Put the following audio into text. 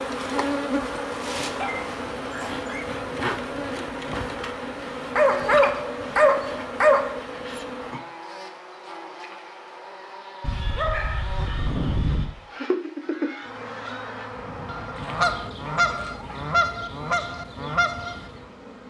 (no speech)